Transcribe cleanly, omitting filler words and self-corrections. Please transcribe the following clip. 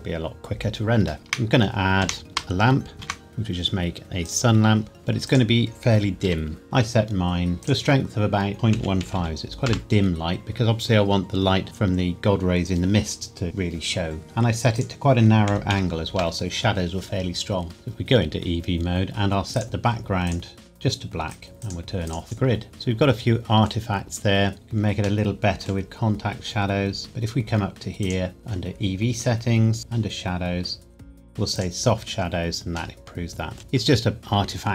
be a lot quicker to render. I'm going to add a lamp, which will just make a sun lamp, but it's going to be fairly dim. I set mine to a strength of about 0.15, so it's quite a dim light because obviously I want the light from the God rays in the mist to really show. And I set it to quite a narrow angle as well, so shadows were fairly strong. If we go into Eevee mode, and I'll set the background just to black, and we'll turn off the grid. So we've got a few artifacts there. We can make it a little better with contact shadows, but if we come up to here under Eevee settings, under shadows, we'll say soft shadows, and that improves that. It's just an artifact